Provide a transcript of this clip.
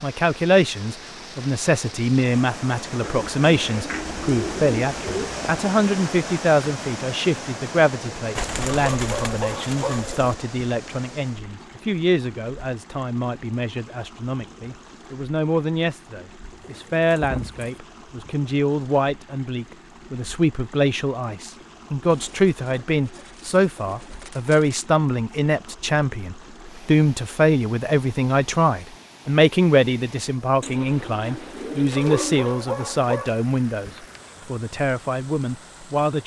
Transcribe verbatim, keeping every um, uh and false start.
My calculations, of necessity mere mathematical approximations, proved fairly accurate. At one hundred fifty thousand feet I shifted the gravity plates to the landing combinations and started the electronic engines. A few years ago, as time might be measured astronomically, it was no more than yesterday. This fair landscape was congealed, white and bleak, with a sweep of glacial ice. In God's truth I had been, so far, a very stumbling, inept champion, doomed to failure with everything I tried, and making ready the disembarking incline, losing the seals of the side dome windows, for the terrified woman, while the